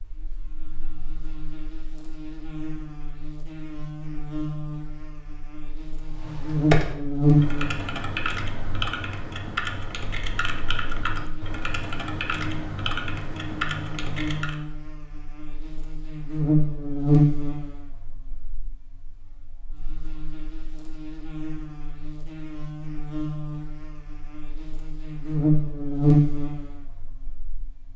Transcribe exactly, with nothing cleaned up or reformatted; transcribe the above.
(no speech)